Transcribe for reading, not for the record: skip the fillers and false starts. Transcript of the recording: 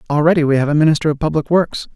Already we have a Minister of Public Works.